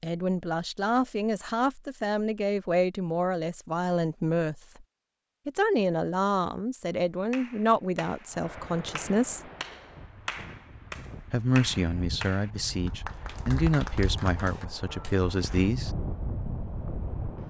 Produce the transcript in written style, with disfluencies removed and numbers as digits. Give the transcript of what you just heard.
Edwin blushed, laughing, as half the family gave way to more or less violent mirth. "It's only an alarm," said Edwin, not without self-consciousness. "Have mercy on me, sir, I beseech, and do not pierce my heart with such appeals as these."